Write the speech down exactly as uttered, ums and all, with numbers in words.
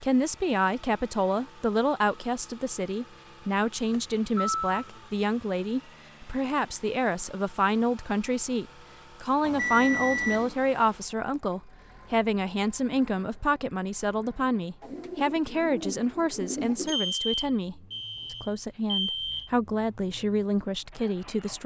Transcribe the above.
Can this be I, Capitola, the little outcast of the city, now changed into Miss Black, the young lady, perhaps the heiress of a fine old country seat, calling a fine old military officer uncle, having a handsome income of pocket money settled upon me, having carriages and horses and servants to attend me, close at hand? How gladly she relinquished Kitty to the